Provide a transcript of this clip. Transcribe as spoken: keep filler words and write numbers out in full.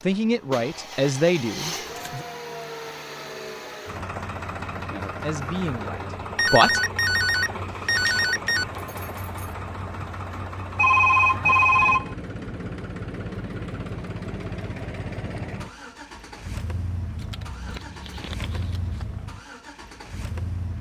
thinking it right as they do, as being right. But